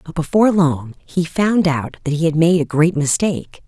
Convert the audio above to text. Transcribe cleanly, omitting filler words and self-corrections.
But before long, he found out that he had made a great mistake.